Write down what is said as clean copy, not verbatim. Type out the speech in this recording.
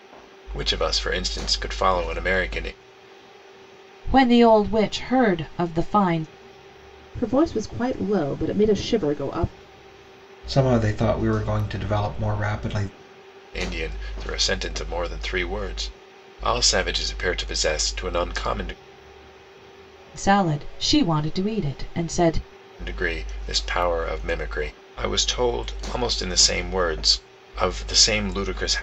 Which of us, for instance, could follow an American? When the old witch heard of the find. Her voice was quite low, but it made a shiver go up. Somehow they thought we were going to develop more rapidly. Indian, through a sentence of more than 3 words. All savages appear to possess, to an uncommon salad. She wanted to eat it, and said, degree, this power of mimicry. I was told, almost in the same words, of the same ludicrous